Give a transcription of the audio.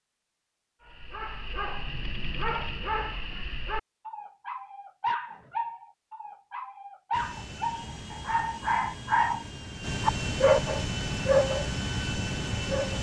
(no speech)